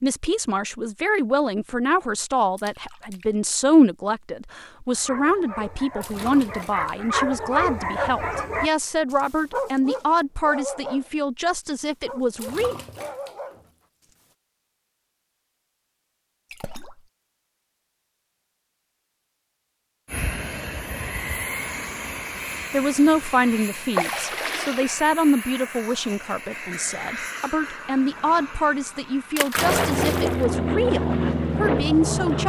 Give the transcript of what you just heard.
Miss Peasemarsh was very willing, for now her stall, that had been so neglected, was surrounded by people who wanted to buy, and she was glad to be helped. "Yes," said Robert, "and the odd part is that you feel just as if it was real." There was no finding the phoenix, so they sat on the beautiful wishing carpet and said, "Robert, and the odd part is that you feel just as if it was real. Her being so